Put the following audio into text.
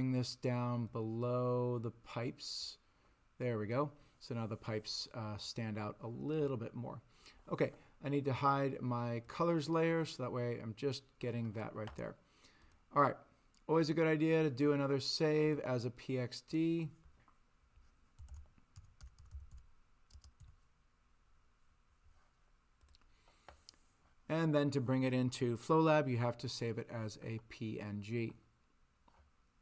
bring this down below the pipes. There we go. So now the pipes stand out a little bit more. Okay, I need to hide my colors layer so that way I'm just getting that right there. All right, always a good idea to do another save as a PXD. And then to bring it into FlowLab, you have to save it as a PNG.